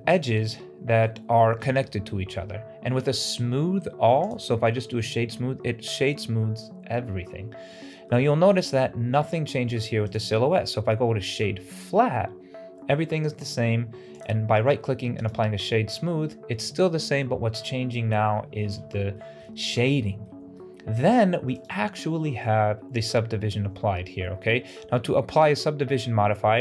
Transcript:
edges that are connected to each other. And with a smooth all, so if I just do a shade smooth, it shade smooths everything. Now you'll notice that nothing changes here with the silhouette. So if I go to shade flat, everything is the same. And by right clicking and applying a shade smooth, it's still the same, but what's changing now is the shading. Then we actually have the subdivision applied here, okay? Now to apply a subdivision modifier,